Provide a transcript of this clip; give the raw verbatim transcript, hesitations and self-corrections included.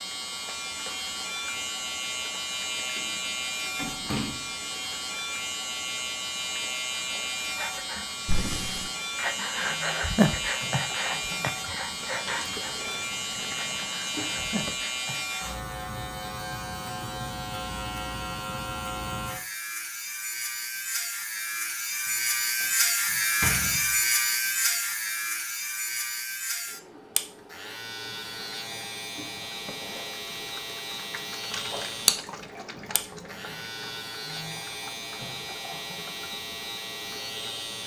(no speech)